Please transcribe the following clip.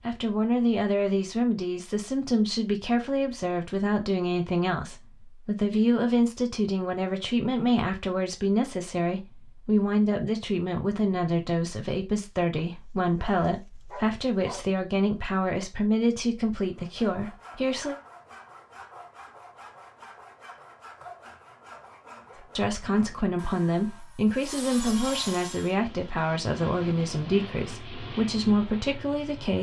After one or the other of these remedies, the symptoms should be carefully observed without doing anything else. With the view of instituting whatever treatment may afterwards be necessary, we wind up the treatment with another dose of Apis 30, 1 pellet, after which the organic power is permitted to complete the cure. Stress consequent upon them increases in proportion as the reactive powers of the organism decrease, which is more particularly the case